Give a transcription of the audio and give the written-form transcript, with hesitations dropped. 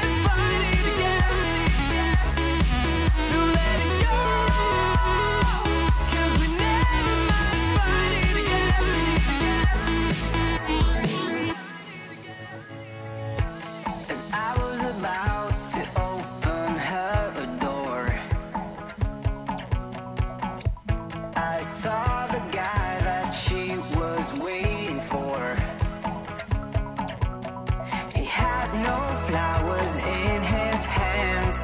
(no speech)